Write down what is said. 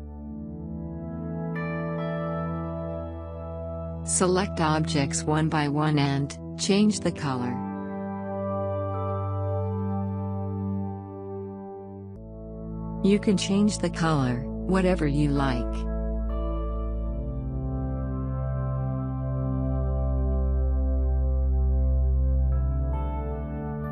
Select objects one by one and change the color. You can change the color, whatever you like.